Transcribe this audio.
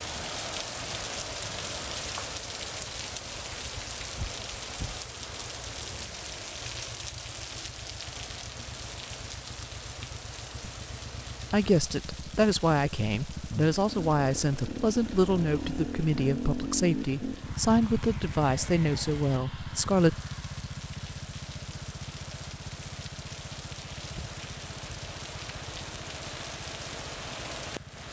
I guessed it. That is why I came. That is also why I sent a pleasant little note to the Committee of Public Safety, signed with the device they know so well, Scarlet.